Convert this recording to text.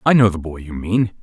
I know the boy you mean.